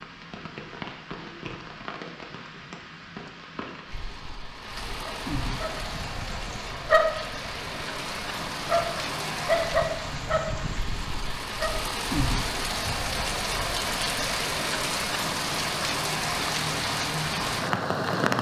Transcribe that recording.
(no speech)